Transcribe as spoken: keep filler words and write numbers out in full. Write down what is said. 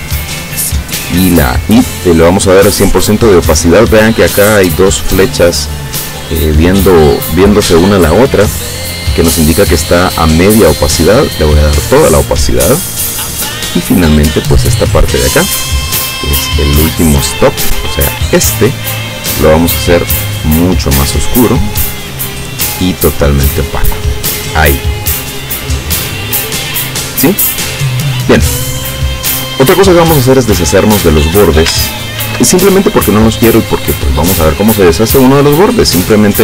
y la I P le vamos a dar el cien por ciento de opacidad. Vean que acá hay dos flechas eh, viendo, viéndose una a la otra, que nos indica que está a media opacidad. Le voy a dar toda la opacidad. Y finalmente pues esta parte de acá, que es el último stop, o sea este, lo vamos a hacer mucho más oscuro y totalmente opaco. Ahí. ¿Sí? Bien. Otra cosa que vamos a hacer es deshacernos de los bordes, simplemente porque no los quiero y porque pues vamos a ver cómo se deshace uno de los bordes. Simplemente